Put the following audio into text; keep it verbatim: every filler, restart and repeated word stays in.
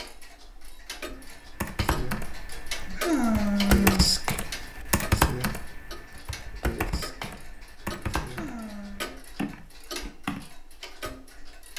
(no speech)